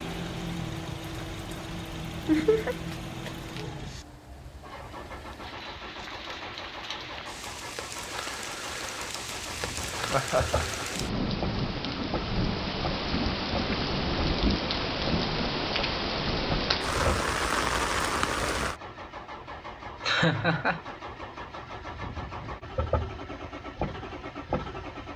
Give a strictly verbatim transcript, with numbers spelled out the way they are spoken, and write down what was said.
(no speech)